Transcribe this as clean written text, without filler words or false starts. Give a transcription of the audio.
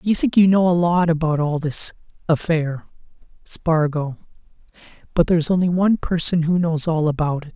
You think you know a lot about all this affair, Spargo. But there's only one person who knows all about it.